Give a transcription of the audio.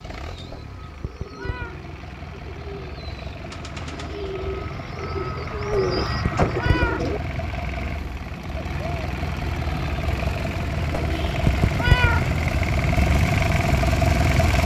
(no speech)